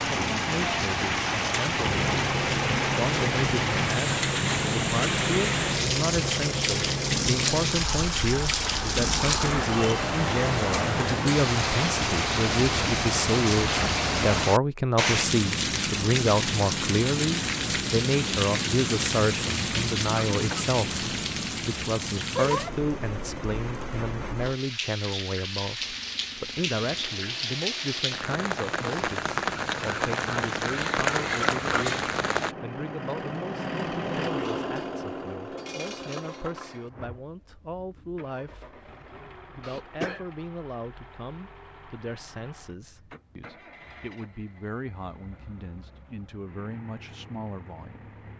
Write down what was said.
Maybe, example, going away beforehand with Mark's fear is not essential. The important point here is that something is willed in general and the degree of intensity with which it is so willed. Therefore, we can now proceed to bring out more clearly the nature of this assertion and denial itself, which was referred to and explained in a merely general way above. But indirectly, the most different kinds of motives when taken in this way encounter opposite wills and bring about the most multifarious acts of will. Most men are pursued by want all through life without ever being allowed to come to their senses. It would be very hot when condensed into a very much smaller volume.